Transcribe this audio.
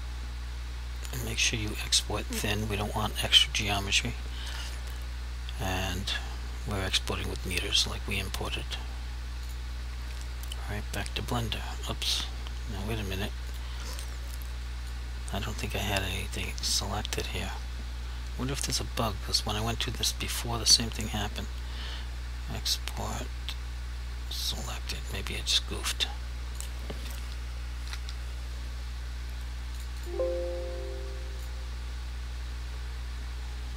And make sure you export thin. We don't want extra geometry. And we're exporting with meters like we imported. Alright, back to Blender. Oops. Now wait a minute. I don't think I had anything selected here. I wonder if there's a bug, because when I went to this before, the same thing happened. Export selected. Maybe I just goofed.